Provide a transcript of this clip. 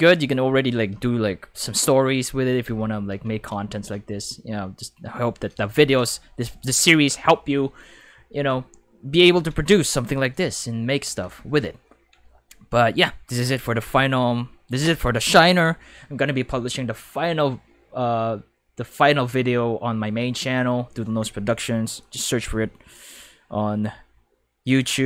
good. You can already like do like some stories with it if you want to like make contents like this. You know, just hope that the videos, this series help you, you know, be able to produce something like this and make stuff with it. But yeah, this is it for the final. This is it for the Shiner. I'm gonna be publishing the final video on my main channel, Doodle Nose Productions. Just search for it on YouTube.